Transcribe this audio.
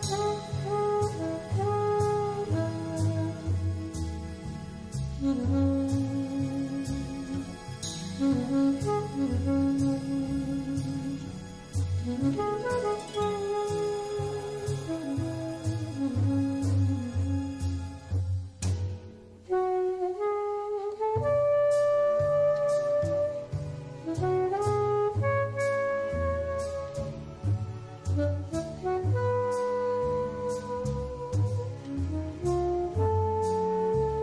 (no speech)